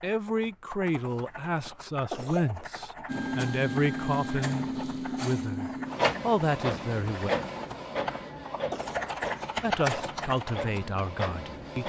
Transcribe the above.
Every cradle asks us whence, and every coffin whither. All that is very well. Let us cultivate our garden.